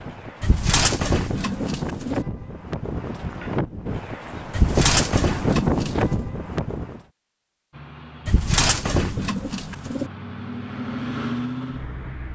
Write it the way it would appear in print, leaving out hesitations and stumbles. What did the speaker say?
(no speech)